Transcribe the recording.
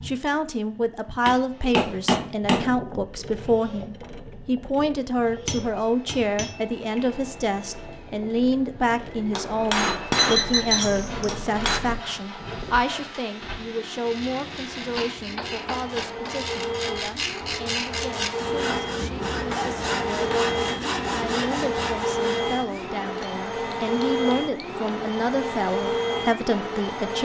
She found him with a pile of papers and account books before him. He pointed her to her old chair at the end of his desk and leaned back in his own, looking at her with satisfaction. "I should think you would show more consideration for father's position, Leah." And again, she insisted "I learned it from some fellow down there." And he learned it from another fellow, evidently a